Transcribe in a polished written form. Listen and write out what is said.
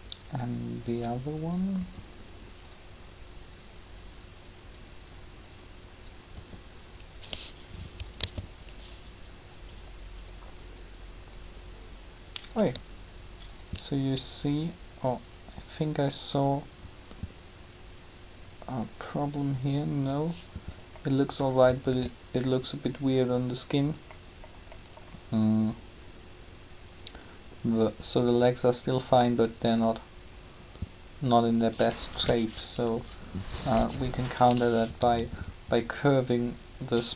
And the other one, wait, so you see, oh, I think I saw a problem here. No, it looks alright, but it looks a bit weird on the skin. So the legs are still fine, but they're not in their best shape, so we can counter that by curving the